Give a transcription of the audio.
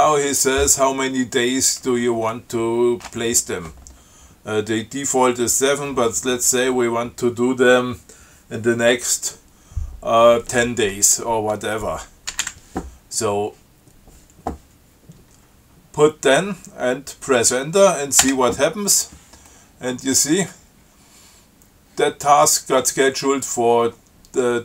Now he says how many days do you want to place them. The default is 7, but let's say we want to do them in the next 10 days or whatever. So put 10 and press enter and see what happens. And you see that task got scheduled for the